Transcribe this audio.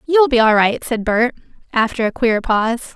"You'll be all right," said Bert, after a queer pause.